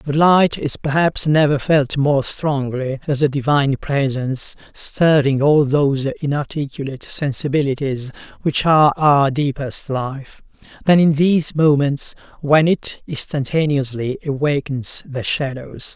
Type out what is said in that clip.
The light is perhaps never felt more strongly as a divine presence, stirring all those inarticulate sensibilities which are our deepest life, than in these moments when it instantaneously awakens the shadows.